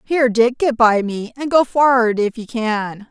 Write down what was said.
Here, Dick, get by me and go forward if you can.